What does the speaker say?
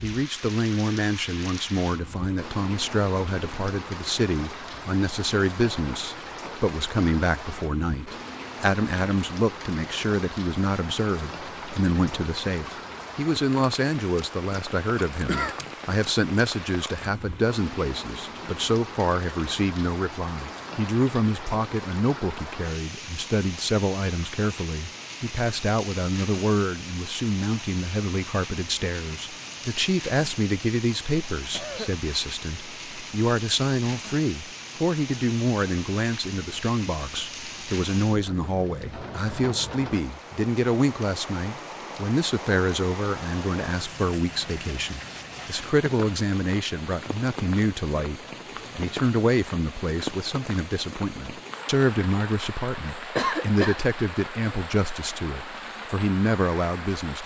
He reached the Langmore mansion once more to find that Tom Ostrello had departed for the city on necessary business, but was coming back before night. Adam Adams looked to make sure that he was not observed, and then went to the safe. He was in Los Angeles the last I heard of him. I have sent messages to 6 places, but so far have received no reply. He drew from his pocket a notebook he carried and studied several items carefully. He passed out without another word and was soon mounting the heavily carpeted stairs. "The chief asked me to give you these papers," said the assistant. "You are to sign all 3. Before he could do more than glance into the strongbox, there was a noise in the hallway. "I feel sleepy. Didn't get a wink last night. When this affair is over, I am going to ask for a week's vacation." This critical examination brought nothing new to light, and he turned away from the place with something of disappointment. He served in Margaret's apartment, and the detective did ample justice to it, for he never allowed business